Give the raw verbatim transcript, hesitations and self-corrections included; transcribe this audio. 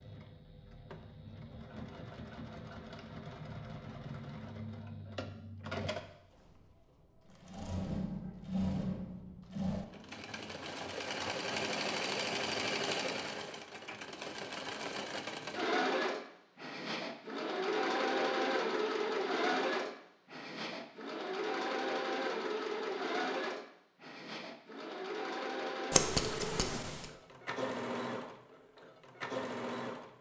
(no speech)